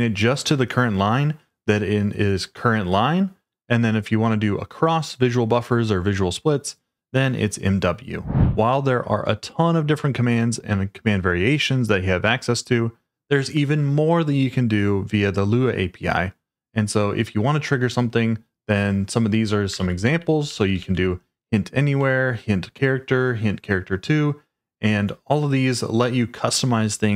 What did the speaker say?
adjust to the current line that is current line. And then if you want to do across visual buffers or visual splits, then it's MW. While there are a ton of different commands and command variations that you have access to, there's even more that you can do via the Lua API. And so if you want to trigger something, then some of these are some examples. So you can do hint anywhere, hint character 2, and all of these let you customize things